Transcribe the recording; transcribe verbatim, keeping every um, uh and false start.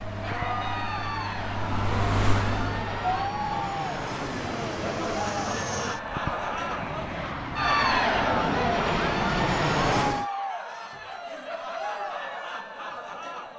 (no speech)